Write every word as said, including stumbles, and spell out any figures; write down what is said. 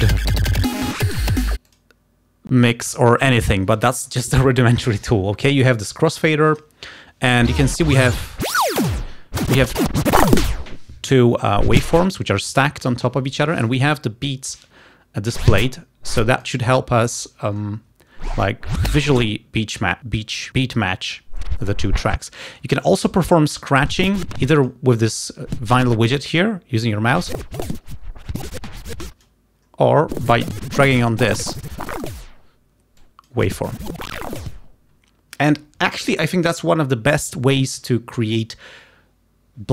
mix or anything, but that's just a rudimentary tool. Okay, you have this crossfader, and you can see we have we have two uh, waveforms which are stacked on top of each other, and we have the beats uh, displayed, so that should help us um, like visually beach ma beach beat match the two tracks. You can also perform scratching either with this vinyl widget here using your mouse, or by dragging on this waveform. And actually, I think that's one of the best ways to create